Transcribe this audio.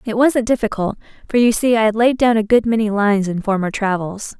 It wasn't difficult, for you see I had laid down a good many lines in former travels.